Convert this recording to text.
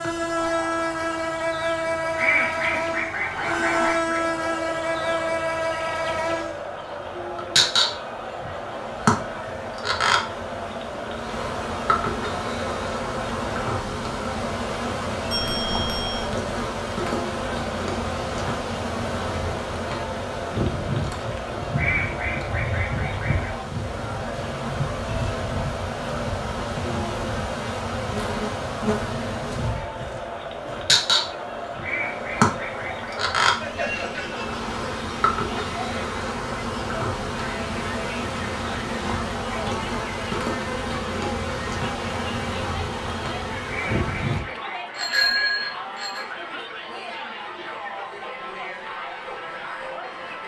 (no speech)